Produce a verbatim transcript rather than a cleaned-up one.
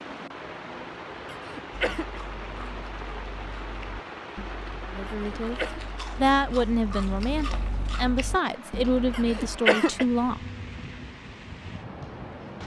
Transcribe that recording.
That wouldn't have been romantic. And besides, it would have made the story too long.